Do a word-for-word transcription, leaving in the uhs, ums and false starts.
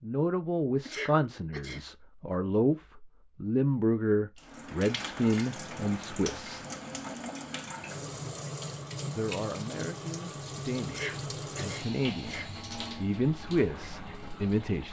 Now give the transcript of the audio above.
Notable Wisconsiners are Loaf, Limburger, Redskin, and Swiss. There are American, Danish, and Canadian, even Swiss, imitations.